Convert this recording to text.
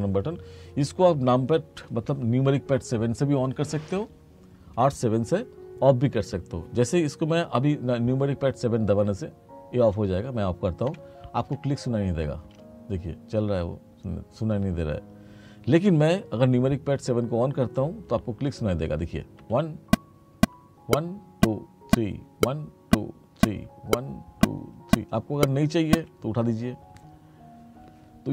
Button, इसको आप नाम पैड मतलब न्यूमेरिक पैड 7 से भी ऑन कर सकते हो और 7 से ऑफ भी कर सकते हो। जैसे इसको मैं अभी न्यूमेरिक पैड 7 दबाने से ये ऑफ हो जाएगा, मैं ऑफ करता हूँ, आपको क्लिक सुनाई नहीं देगा, देखिए चल रहा है वो, सुनाई नहीं दे रहा है। लेकिन मैं अगर न्यूमेरिक पैड 7 को ऑन करता हूँ तो आपको क्लिक सुनाई देगा, देखिए 1 1 2 3 1 2 3 1 2 3। आपको अगर नहीं चाहिए तो उठा दीजिए।